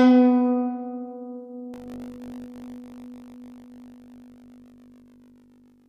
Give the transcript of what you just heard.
(no speech)